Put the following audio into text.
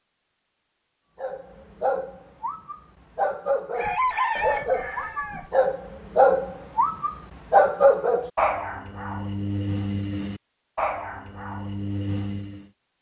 (no speech)